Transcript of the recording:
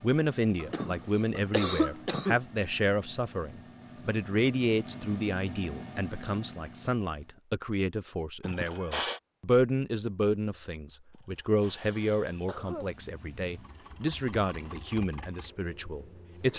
Women of India, like women everywhere, have their share of suffering, but it radiates through the ideal and becomes like sunlight, a creative force in their world. Burden is the burden of things, which grows heavier and more complex every day, disregarding the human and the spiritual. Its